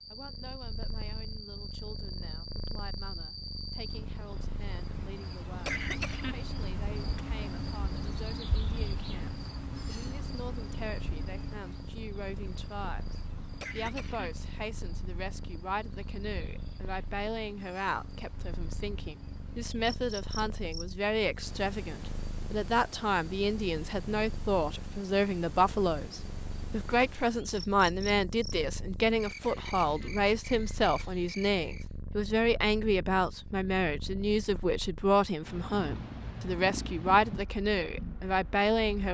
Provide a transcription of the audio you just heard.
"I want no one but my own little children now," replied Mamma, taking Harold's hand and leading the way. Occasionally they came upon a deserted Indian camp, but in this northern territory they found few roving tribes. The other boats hastened to the rescue right at the canoe, and by bailing her out kept her from sinking. This method of hunting was very extravagant, but at that time the Indians had no thought of preserving the buffaloes. With great presence of mind the man did this, and getting a foothold raised himself on his knees. He was very angry about my marriage, the news of which had brought him from home to the rescue right at the canoe, and by bailing her